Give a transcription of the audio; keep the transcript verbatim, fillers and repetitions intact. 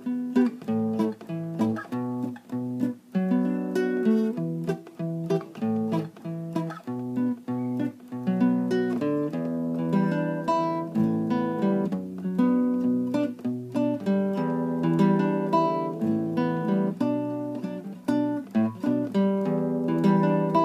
(no speech)